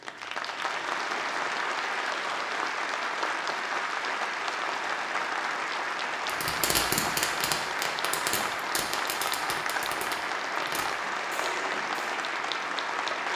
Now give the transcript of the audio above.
(no speech)